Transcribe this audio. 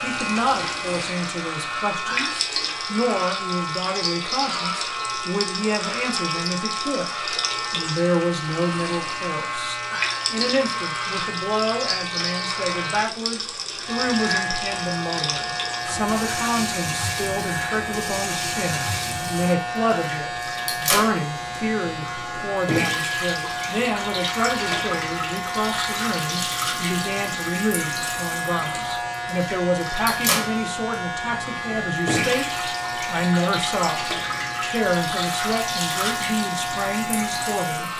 You could not, of course, answer those questions, nor, in his doggedly conscience, would he have answered them if he could. And there was no middle course. In an instant, with a blow, as the man staggered backwards, the room was in pandemonium. Some of the contents spilled and trickled upon his chin, and then a flood of it, burning fury, poured down his throat. Then, with a shrug of his shoulders, he crossed the room and began to remove his torn garments. And if there was a package of any sort in a taxicab, as you state, I never saw it. Chair until the sweat and great beads sprang from his forehead.